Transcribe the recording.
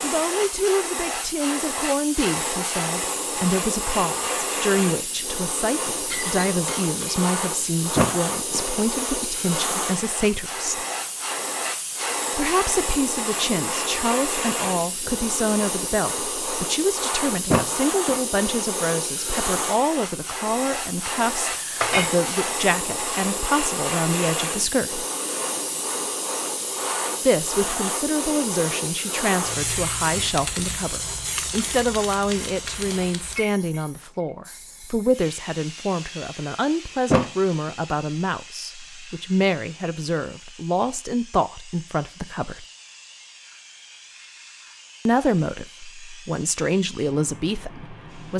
"Only 2 of the big tins of corned beef," he said, and there was a pause, during which, to a psychic, Diva's ears might have seemed to grow as pointed with attention as a satyr's. Perhaps a piece of the chintz, trellis and all, could be sewn over the belt, but she was determined to have single little bunches of roses peppered all over the collar and cuffs of the jacket, and if possible round the edge of the skirt. This, with considerable exertion, she transferred to a high shelf in the cupboard, instead of allowing it to remain standing on the floor, for Withers had informed her of an unpleasant rumor about a mouse, which Mary had observed, lost in thought in front of the cupboard. Another motive, one strangely Elizabethan, was